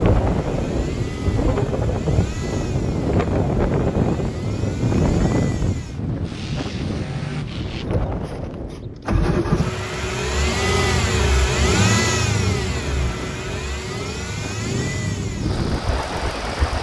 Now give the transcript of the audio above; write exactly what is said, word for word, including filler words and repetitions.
(no speech)